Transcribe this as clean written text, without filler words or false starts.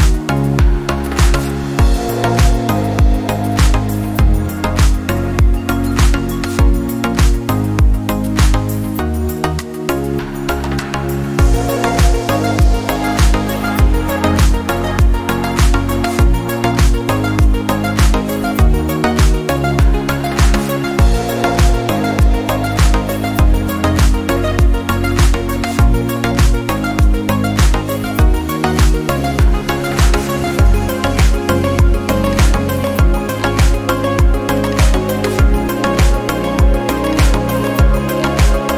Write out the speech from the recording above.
(no speech)